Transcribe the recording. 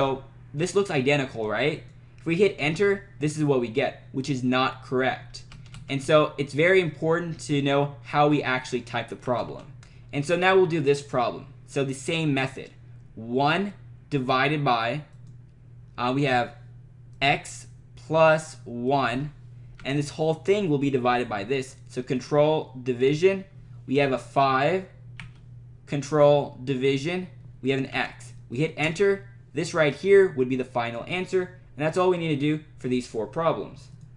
So this looks identical, right? If we hit enter, this is what we get, which is not correct. And so it's very important to know how we actually type the problem. And so now we'll do this problem. So the same method. 1 divided by, we have x plus 1, and this whole thing will be divided by this. So control division, we have a 5, control division, we have an x. We hit enter, this right here would be the final answer, and that's all we need to do for these 4 problems.